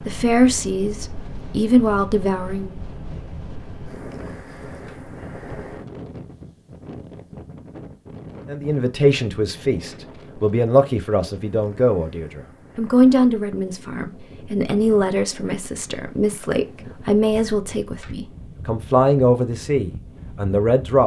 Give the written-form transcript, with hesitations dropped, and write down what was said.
The Pharisees, even while devouring and the invitation to his feast will be unlucky for us if we don't go, Deirdre. I'm going down to Redmond's farm, and any letters from my sister, Miss Lake, I may as well take with me. Come flying over the sea, and the red drop